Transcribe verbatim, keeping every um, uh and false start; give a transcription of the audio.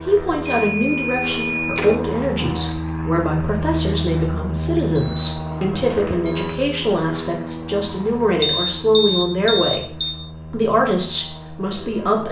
He points out a new direction for old energies, whereby professors may become citizens. Scientific and educational aspects just enumerated are slowly on their way. The artists must be up